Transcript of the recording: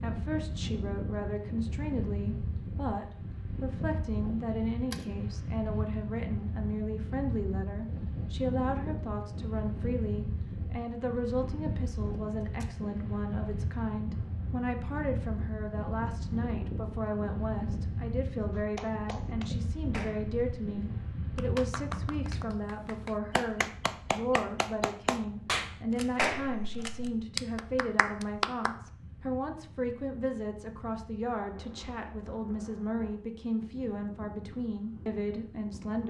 At first she wrote rather constrainedly, but, reflecting that in any case Anna would have written a merely friendly letter, she allowed her thoughts to run freely, and the resulting epistle was an excellent one of its kind. When I parted from her that last night before I went west, I did feel very bad, and she seemed very dear to me, but it was 6 weeks from that before your letter came, and in that time she seemed to have faded out of my thoughts. Her once frequent visits across the yard to chat with old Mrs. Murray became few and far between, vivid and slender.